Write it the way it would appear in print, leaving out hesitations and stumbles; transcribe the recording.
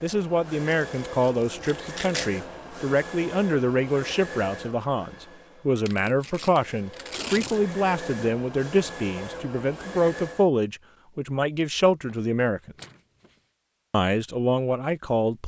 This is what the Americans call those strips of country directly under the regular ship routes of the Hans, who as a matter of precaution frequently blasted them with their disc beams to prevent the growth of foliage which might give shelter to the Americans. Along what I called